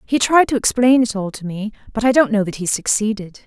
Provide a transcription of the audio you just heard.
He tried to explain it all to me, but I don't know that he succeeded.